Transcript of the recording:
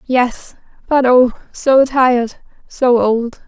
Yes, but oh, so tired, so old.